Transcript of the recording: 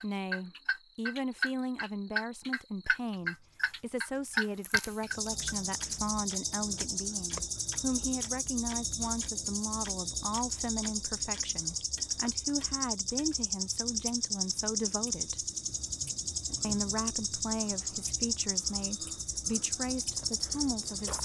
Nay, even a feeling of embarrassment and pain is associated with the recollection of that fond and elegant being, whom he had recognized once as the model of all feminine perfection, and who had been to him so gentle and so devoted. And the rapid play of his features may be traced to the tumult of his